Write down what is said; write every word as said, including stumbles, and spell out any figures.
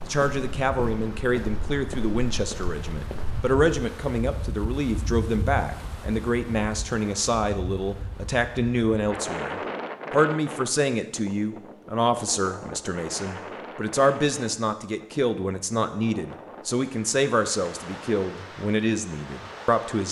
The charge of the cavalrymen carried them clear through the Winchester Regiment, but a regiment coming up to the relief drove them back, and the great mass, turning aside a little, attacked anew and elsewhere. Pardon me for saying it to you, an officer, Mister Mason, but it's our business not to get killed when it's not needed, so we can save ourselves to be killed when it is needed. Dropped to his